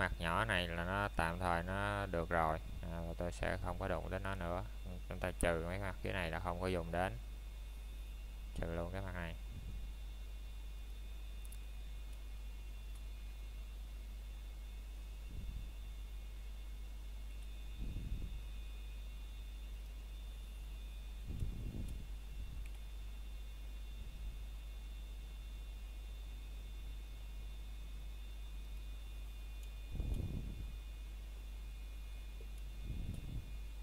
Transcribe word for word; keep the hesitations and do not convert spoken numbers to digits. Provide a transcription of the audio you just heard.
mặt nhỏ này là nó tạm thời nó được rồi, à, tôi sẽ không có đụng đến nó nữa. Chúng ta trừ mấy mặt dưới này là không có dùng đến, trừ luôn cái mặt này.